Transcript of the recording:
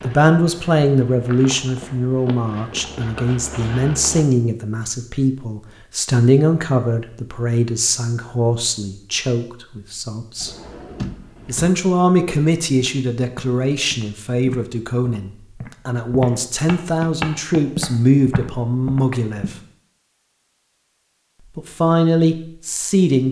The band was playing the Revolutionary Funeral March, and against the immense singing of the mass of people, standing uncovered, the paraders sang hoarsely, choked with sobs. The Central Army Committee issued a declaration in favour of Dukhonin, and at once 10,000 troops moved upon Mogilev. But finally, ceding